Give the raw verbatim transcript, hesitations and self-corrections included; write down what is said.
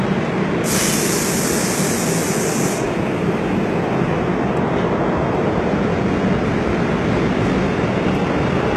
(no speech)